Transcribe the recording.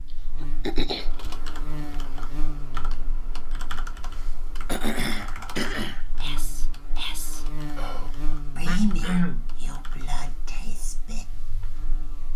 S. Baby, your blood tastes bitter.